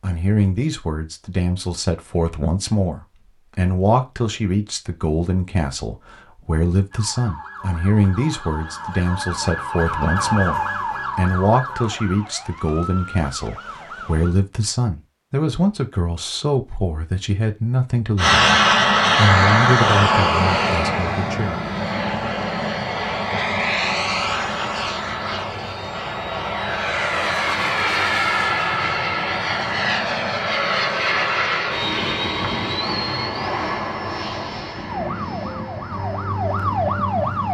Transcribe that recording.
On hearing these words, the damsel set forth once more, and walked till she reached the golden castle, where lived the sun. On hearing these words, the damsel set forth once more, and walked till she reached the golden castle, where lived the sun. There was once a girl so poor that she had nothing to live on, and wandered about the world asking for charity.